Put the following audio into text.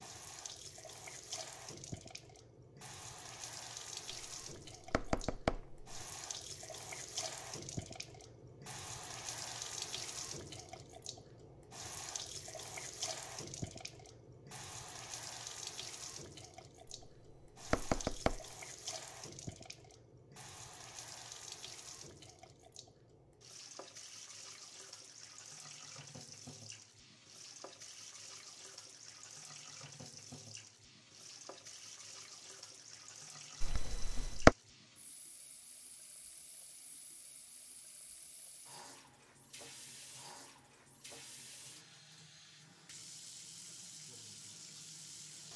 (no speech)